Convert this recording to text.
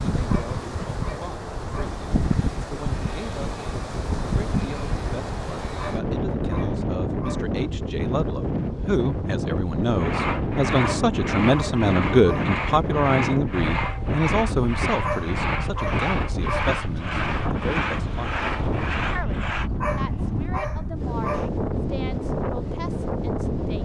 Mr. H.J. Ludlow, who, as everyone knows, has done such a tremendous amount of good in popularizing the breed and has also himself produced such a galaxy of specimens of the very best quality. Charlie, that spirit of the marsh stands grotesque and sedate.